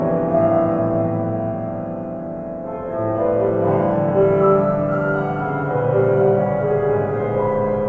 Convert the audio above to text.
(no speech)